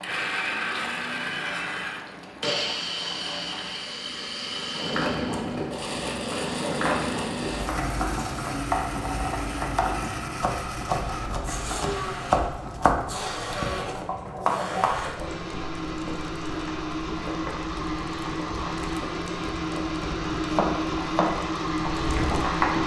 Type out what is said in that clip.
(no speech)